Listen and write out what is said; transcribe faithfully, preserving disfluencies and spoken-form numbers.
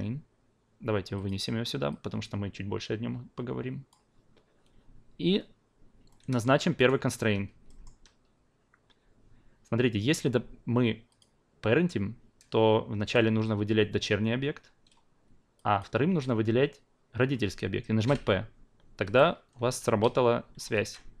Давайте вынесем его сюда, потому что мы чуть больше о нем поговорим. И назначим первый constraint. Смотрите, если мы парентим, то вначале нужно выделять дочерний объект, а вторым нужно выделять родительский объект и нажимать P. Тогда у вас сработала связь.